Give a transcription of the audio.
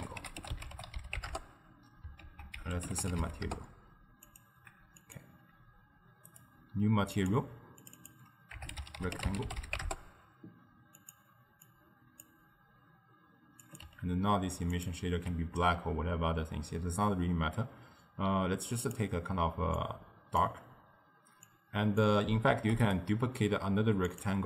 and this is the material. Okay. New material, rectangle. And now this emission shader can be black or whatever other things. It does not really matter. Let's just take a kind of dark. And in fact, you can duplicate another rectangle